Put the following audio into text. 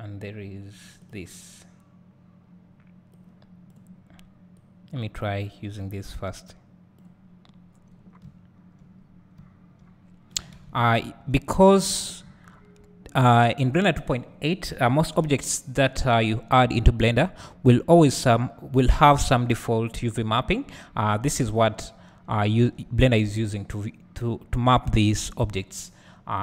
and there is this. Let me try using this first. Because in Blender 2.8, most objects that you add into Blender will always have some default UV mapping. This is what Blender is using to map these objects.